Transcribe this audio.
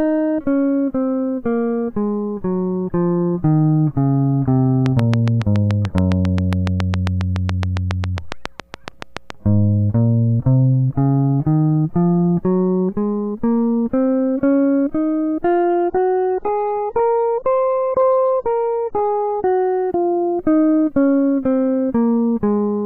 (no speech)